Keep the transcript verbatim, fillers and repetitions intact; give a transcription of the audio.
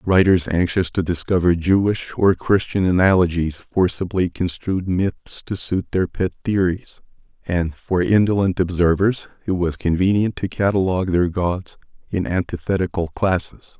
Writers anxious to discover Jewish or Christian analogies forcibly construed myths to suit their pet theories. And for indolent observers, it was convenient to catalog their gods in antithetical classes.